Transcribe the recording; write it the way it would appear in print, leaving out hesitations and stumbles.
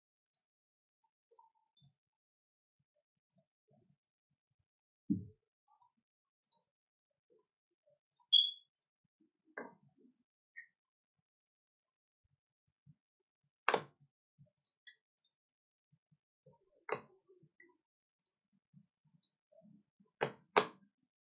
(no speech)